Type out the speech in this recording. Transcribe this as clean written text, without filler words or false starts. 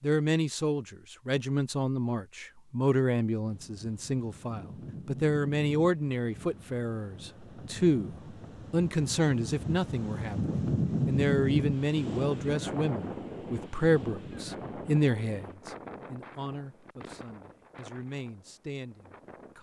There are many soldiers, regiments on the march, motor ambulances in single file, but there are many ordinary footfarers, too, unconcerned as if nothing were happening, and there are even many well-dressed women with prayer books in their hands in honor of Sunday, has remained standing